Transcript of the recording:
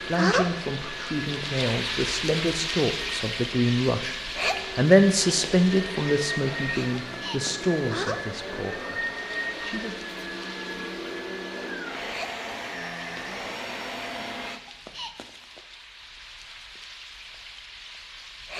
flanking from protruding tails the slender stalks of the green rush, and then suspended from the smoky beam the stores of this pork.